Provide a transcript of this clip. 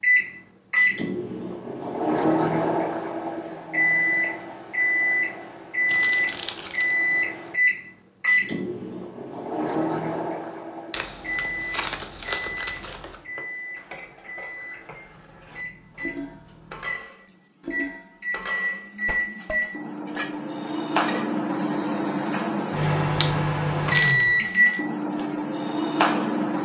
(no speech)